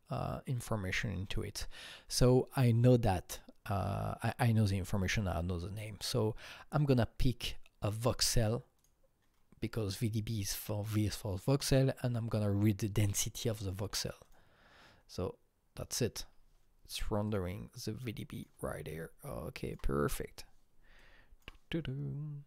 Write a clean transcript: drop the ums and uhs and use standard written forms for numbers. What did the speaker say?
information into it. So I know that I know the information, I know the name. So I'm gonna pick a voxel because VDB is for V is for voxel, and I'm gonna read the density of the voxel. So that's it. It's rendering the VDB right here. Okay, perfect.